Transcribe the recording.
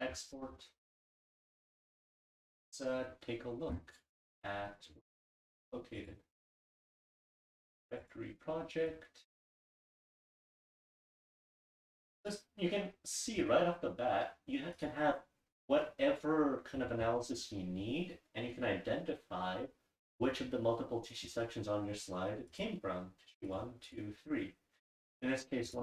export. Let's take a look at located directory project. You can see right off the bat, you can have whatever kind of analysis you need, and you can identify which of the multiple tissue sections on your slide it came from, tissue 1, 2, 3. In this case,